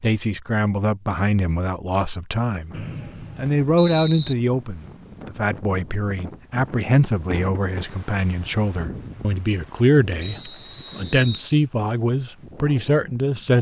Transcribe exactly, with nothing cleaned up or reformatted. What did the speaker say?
Stacy scrambled up behind him without loss of time, and they rode out into the open, the fat boy peering apprehensively over his companion's shoulder. Going to be a clear day. A dense sea fog was pretty certain to set